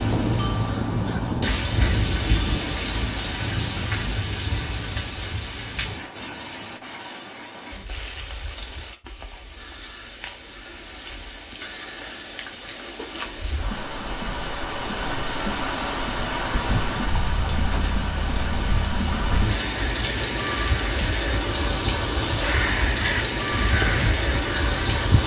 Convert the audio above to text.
(no speech)